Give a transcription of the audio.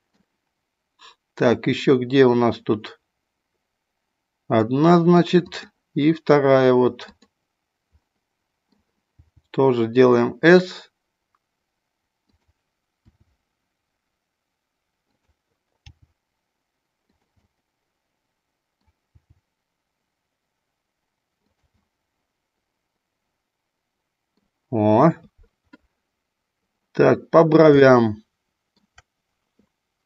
Так, еще где у нас тут? Одна, значит, и вторая вот. Тоже делаем S. О. Так, по бровям.